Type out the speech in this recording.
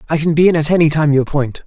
I can be in at any time you appoint.